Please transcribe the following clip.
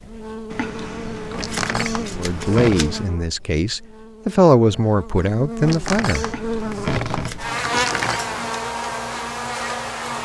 Or blaze, in this case. The fellow was more put out than the fire.